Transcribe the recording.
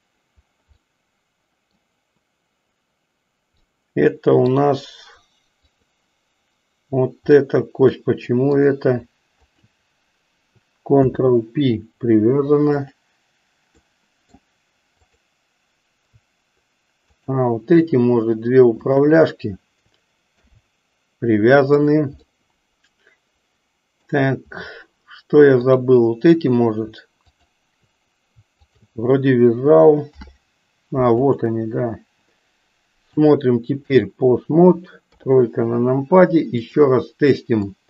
Это у нас вот эта кость. Почему это? Ctrl-P привязано. А вот эти, может, две управляшки привязаны. Так, что я забыл? Вот эти, может, вроде вязал. А, вот они, да. Смотрим теперь по смот. Тройка на нампаде. Еще раз тестим